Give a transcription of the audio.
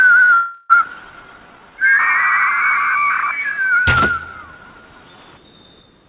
(no speech)